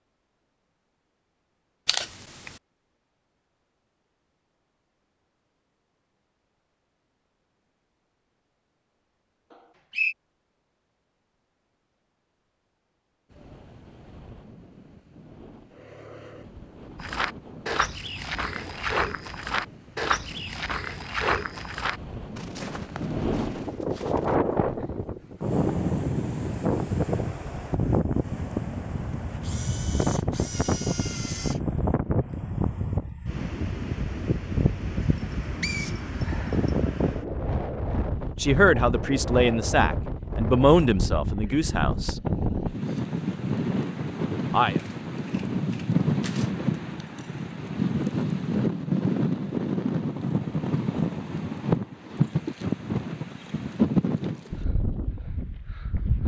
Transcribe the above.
She heard how the priest lay in the sack, and bemoaned himself in the goose house.